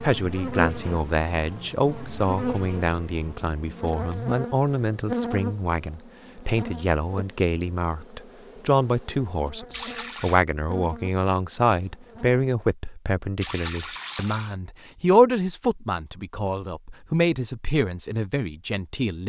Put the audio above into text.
Casually glancing over the hedge, Oak saw coming down the incline before him an ornamental spring waggon, painted yellow and gaily marked, drawn by 2 horses, a waggoner walking alongside, bearing a whip perpendicularly. Demand. He ordered his footman to be called up, who made his appearance in a very genteel